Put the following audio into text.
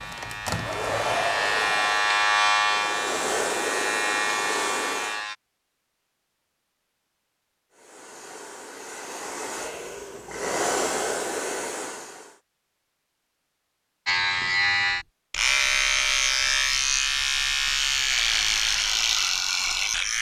(no speech)